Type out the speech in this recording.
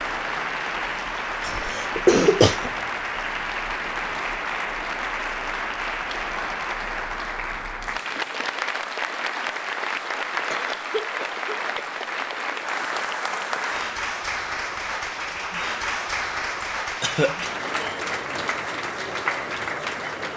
(no speech)